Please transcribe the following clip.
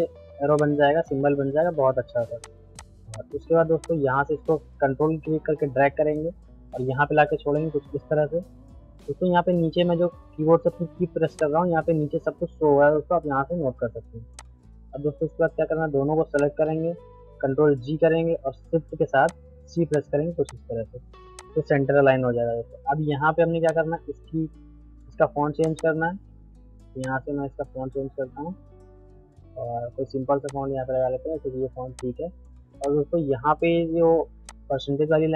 Arrow बन जाएगा, symbol बन जाएगा, बहुत अच्छा होगा। उसके बाद दोस्तों यहाँ से इसको कंट्रोल क्लिक करके ड्रैग करेंगे और यहाँ पे लाके छोड़ेंगे कुछ इस तरह से। दोस्तों यहाँ पे नीचे मैं जो कीबोर्ड से अपनी की प्रेस कर रहा हूँ, यहाँ पे नीचे सब कुछ शो हुआ है दोस्तों, आप यहाँ से नोट कर सकते हैं। अब दोस्तों इसके बाद क्या करना है, दोनों को सेलेक्ट करेंगे, कंट्रोल जी करेंगे और शिफ्ट के साथ सी प्रेस करेंगे कुछ इस तरह से, तो सेंटर अलाइन हो जाएगा दोस्तों। अब यहाँ पे हमने क्या करना है, इसका फॉन्ट चेंज करना है। यहाँ से मैं इसका फॉन्ट चेंज करता हूँ और कोई सिंपल सा फॉन्ट यहाँ पे लगा लेते हैं, तो ये फॉन्ट ठीक है। और दोस्तों यहाँ पे जो परसेंटेज वाली